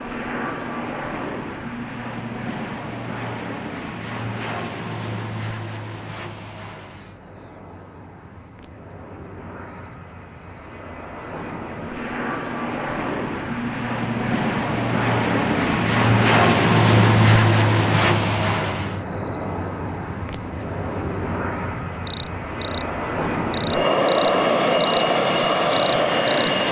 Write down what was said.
(no speech)